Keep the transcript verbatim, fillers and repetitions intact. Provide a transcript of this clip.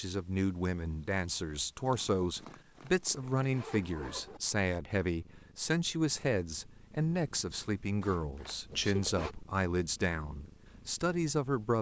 of nude women, dancers, torsos, bits of running figures, sad, heavy, sensuous heads, and necks of sleeping girls, chins up, eyelids down. Studies of her brother